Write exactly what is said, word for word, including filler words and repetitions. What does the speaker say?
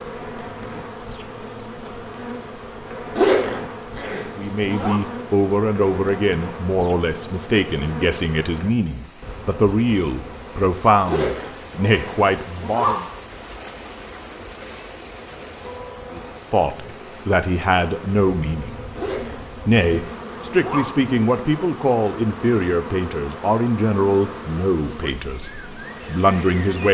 We may be over and over again more or less mistaken in guessing at his meaning, but the real, profound, nay, quite bottom thought that he had no meaning. Nay, strictly speaking, what people call inferior painters are in general no painters, blundering his way